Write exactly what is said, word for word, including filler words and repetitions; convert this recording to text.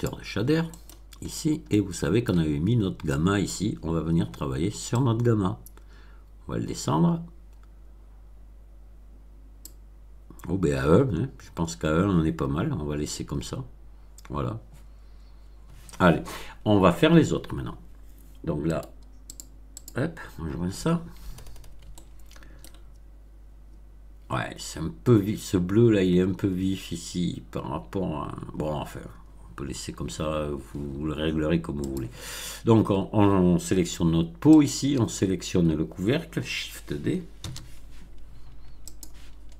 vecteur de shader ici, et vous savez qu'on avait mis notre gamma ici. On va venir travailler sur notre gamma. On va le descendre au B A E, hein. Je pense qu'à E on est pas mal, on va laisser comme ça. Voilà. Allez, on va faire les autres maintenant. Donc là, hop, on joint ça. Ouais, c'est un peu vif, ce bleu là il est un peu vif ici par rapport à... Bon, enfin, on peut laisser comme ça, vous, vous le réglerez comme vous voulez. Donc on, on sélectionne notre pot ici, on sélectionne le couvercle, Shift D.